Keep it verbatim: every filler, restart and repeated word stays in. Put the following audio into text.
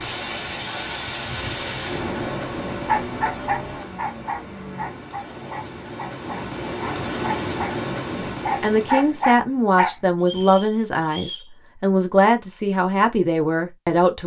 And the king sat and watched them with love in his eyes, and was glad to see how happy they were, and cried out to